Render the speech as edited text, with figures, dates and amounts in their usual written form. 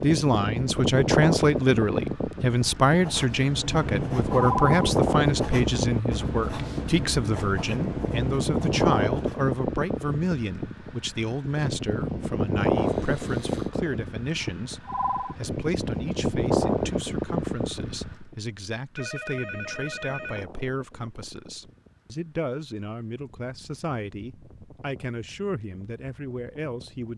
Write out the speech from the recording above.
These lines, which I translate literally, have inspired Sir James Tuckett with what are perhaps the finest pages in his work. Cheeks of the Virgin and those of the child are of a bright vermilion, which the old master, from a naive preference for clear definitions, has placed on each face in 2 circumferences, as exact as if they had been traced out by a pair of compasses. As it does in our middle-class society, I can assure him that everywhere else he would